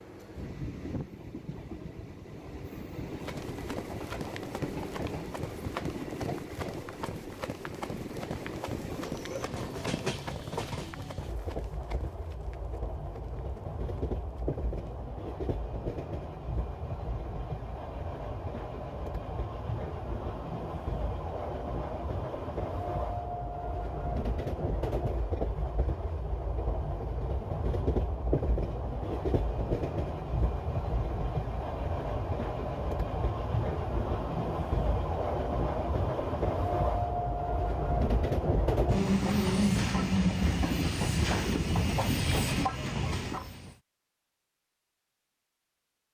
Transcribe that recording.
(no speech)